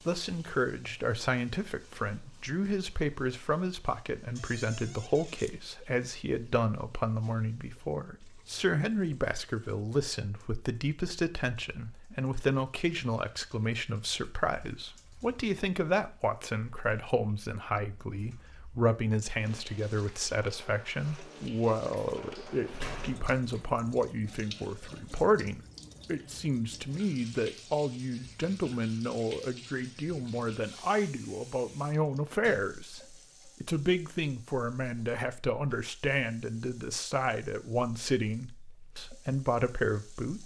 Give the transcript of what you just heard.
Thus encouraged, our scientific friend drew his papers from his pocket and presented the whole case, as he had done upon the morning before. Sir Henry Baskerville listened with the deepest attention, and with an occasional exclamation of surprise. "What do you think of that, Watson?" cried Holmes in high glee, rubbing his hands together with satisfaction. "Well, it depends upon what you think worth reporting. It seems to me that all you gentlemen know a great deal more than I do about my own affairs. It's a big thing for a man to have to understand and to decide at one sitting." "And bought a pair of boots?"